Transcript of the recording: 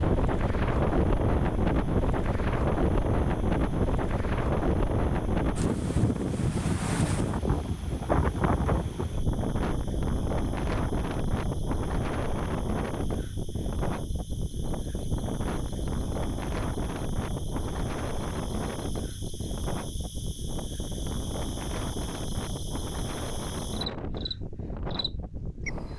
(no speech)